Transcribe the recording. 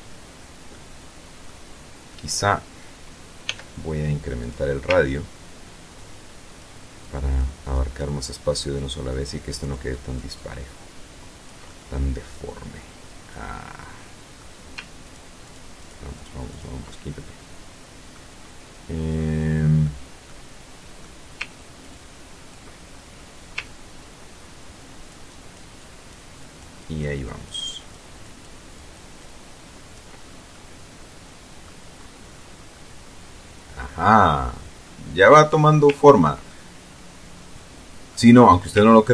Quizá voy a incrementar el radio para abarcar más espacio de una sola vez y que esto no quede tan disparejo, tan deforme. Vamos, quítate. Y ahí vamos. Ajá, ya va tomando forma. Sí, no, aunque usted no lo crea.